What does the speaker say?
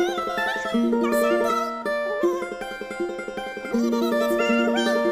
(no speech)